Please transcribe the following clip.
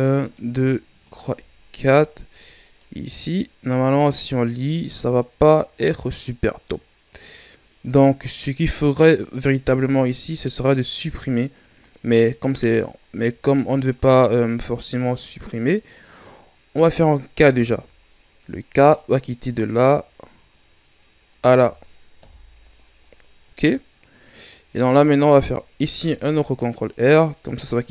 1, 2, 3, 4. Ici, normalement, si on lit, ça va pas être super top. Donc, ce qu'il faudrait véritablement ici, ce sera de supprimer. Mais comme on ne veut pas forcément supprimer, on va faire un cas déjà. Le cas va quitter de là à là. Ok. Et donc là, maintenant, on va faire ici un autre CTRL R. Comme ça va quitter.